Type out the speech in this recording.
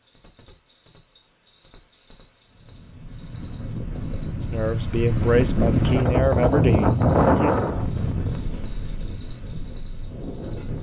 Nerves be embraced by the keen air of Aberdeen. Houston.